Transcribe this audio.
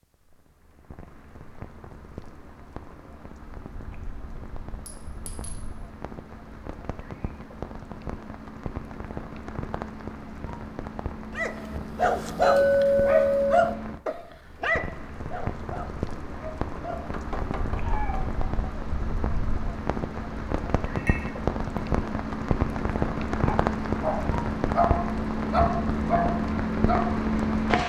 (no speech)